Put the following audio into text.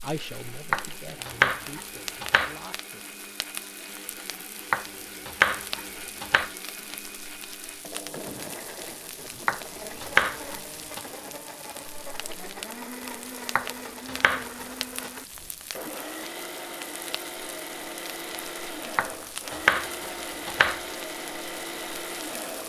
I shall never forget how much people laughed.